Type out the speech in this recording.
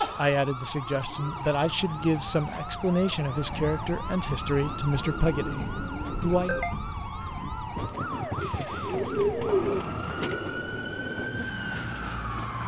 I added the suggestion that I should give some explanation of his character and history to Mr. Peggotty, who I...